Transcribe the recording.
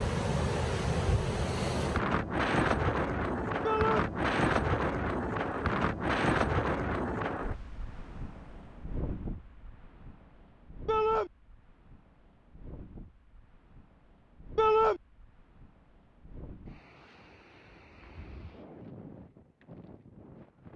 (no speech)